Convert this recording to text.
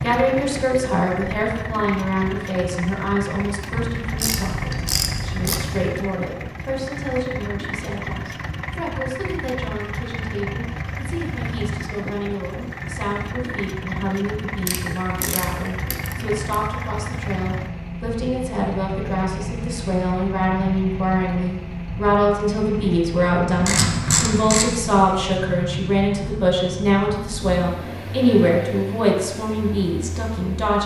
Gathering her skirts hard, with hair flying around her face and her eyes almost bursting from the socket, she moved straight toward it. First intelligent word she said was, "Freckles, look at that drawer on the kitchen table and see if my keys just go running over." The sound of her feet and the humming of the bees alarmed the rattler, so it stopped across the trail, lifting its head above the grasses of the swale and rattling inquiringly. Rattled until the bees were outdone. Convulsive sobs shook her as she ran into the bushes, now into the swale, anywhere to avoid the swarming bees, ducking, dodging.